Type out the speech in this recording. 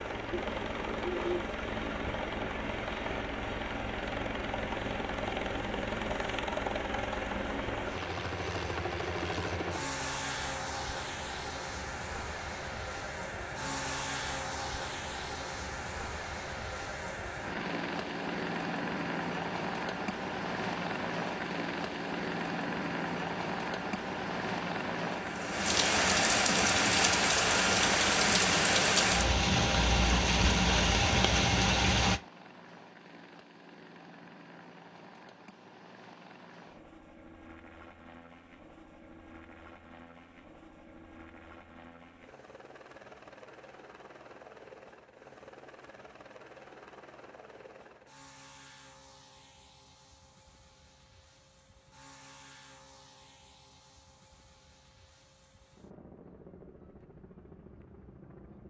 (no speech)